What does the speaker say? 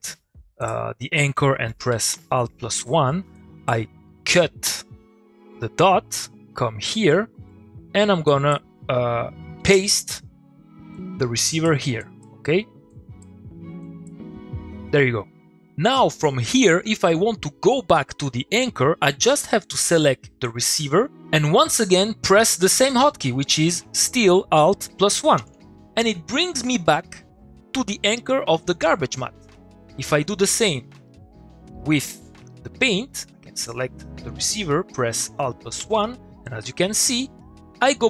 select the anchor and press Alt+1, I cut the dot, come here, and I'm gonna paste the receiver here. Okay, there you go. Now from here, if I want to go back to the anchor, I just have to select the receiver and once again press the same hotkey, which is still Alt+1, and it brings me back to the anchor of the garbage mat. If I do the same with the paint, I can select the receiver, press Alt+1, and as you can see, I go